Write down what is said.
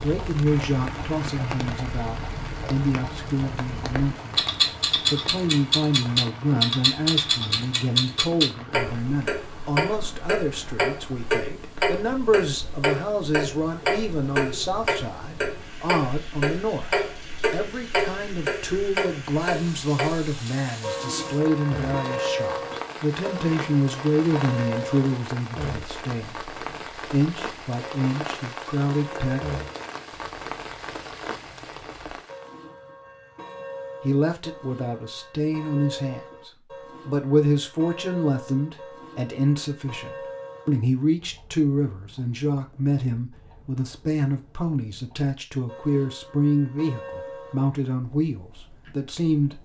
Drake could hear Jacques tossing things about in the obscurity of the winter, but plainly finding no grub and as plainly getting colder every minute. On most other streets, we think, the numbers of the houses run even on the south side, odd on the north. Every kind of tool that gladdens the heart of man is displayed in various shops. The temptation was greater than the intruder was able to withstand. Inch by inch he crowded past. He left it without a stain on his hands, but with his fortune lessened and insufficient. He reached Two Rivers, and Jacques met him with a span of ponies attached to a queer spring vehicle mounted on wheels that seemed